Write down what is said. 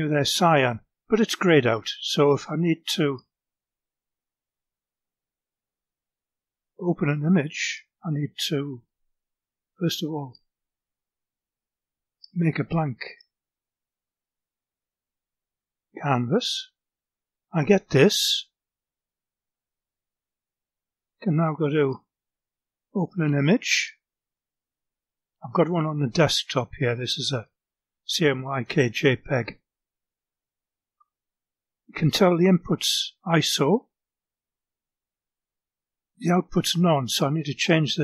They're cyan, but it's greyed out, so if I need to open an image, I need to first of all make a blank canvas. I get this. Can now go to open an image. I've got one on the desktop here. This is a CMYK JPEG. You can tell the input's ISO. The output's none, so I need to change the